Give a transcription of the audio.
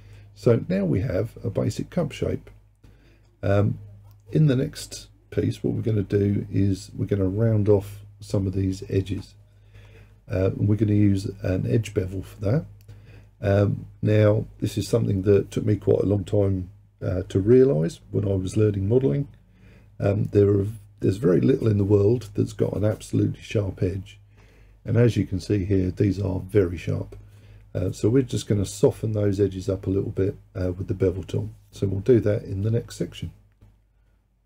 So now we have a basic cup shape. In the next piece, what we're going to do is we're going to round off some of these edges. We're going to use an edge bevel for that. Now this is something that took me quite a long time to realise when I was learning modelling. There's very little in the world that's got an absolutely sharp edge, and as you can see here, these are very sharp. So we're just going to soften those edges up a little bit with the bevel tool. So we'll do that in the next section.